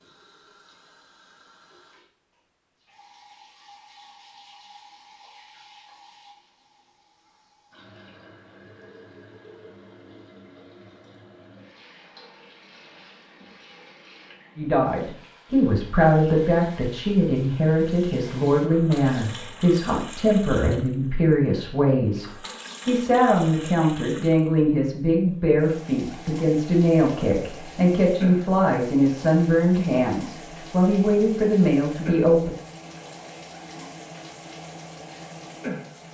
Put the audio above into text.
He died. He was proud of the fact that she had inherited his lordly manner, his hot temper and imperious ways. He sat on the counter, dangling his big bare feet against a nail keg and catching flies in his sunburned hands while he waited for the mail to be opened.